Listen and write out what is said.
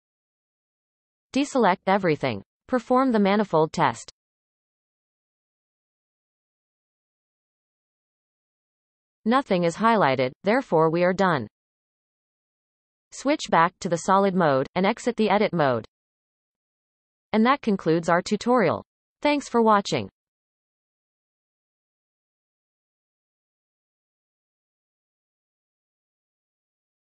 Deselect everything. Perform the manifold test. Nothing is highlighted, therefore we are done. Switch back to the solid mode, and exit the edit mode. And that concludes our tutorial. Thanks for watching.